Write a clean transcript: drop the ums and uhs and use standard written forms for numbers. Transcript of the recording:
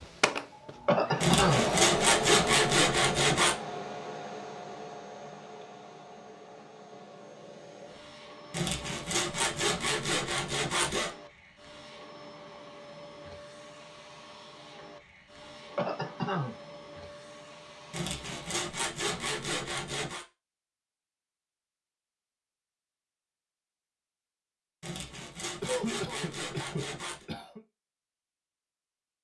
(no speech)